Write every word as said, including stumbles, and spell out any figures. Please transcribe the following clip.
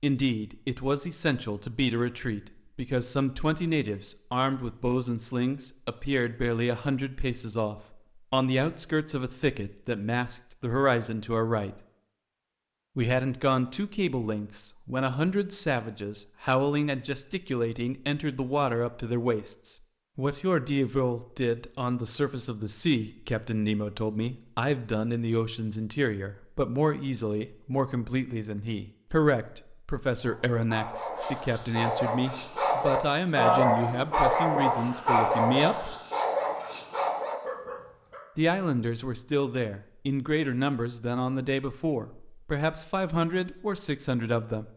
Indeed, it was essential to beat a retreat, because some twenty natives, armed with bows and slings, appeared barely a hundred paces off, on the outskirts of a thicket that masked the horizon to our right. We hadn't gone two cable lengths when a hundred savages, howling and gesticulating, entered the water up to their waists. What your D'Ivril did on the surface of the sea, Captain Nemo told me, I've done in the ocean's interior, but more easily, more completely than he. Correct, Professor Aronnax, the captain answered me, but I imagine you have pressing reasons for looking me up. The islanders were still there, in greater numbers than on the day before, perhaps five hundred or six hundred of them.